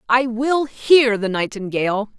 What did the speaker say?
I will hear the nightingale.